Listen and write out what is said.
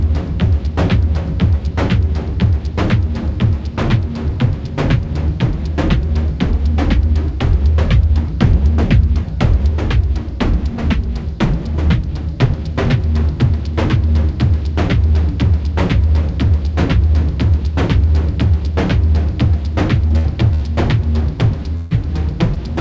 (no speech)